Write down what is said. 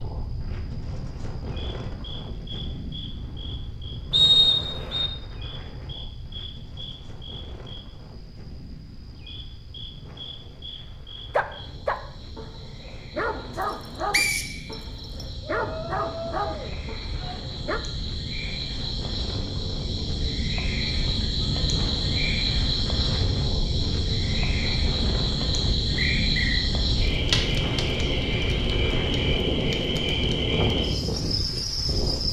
(no speech)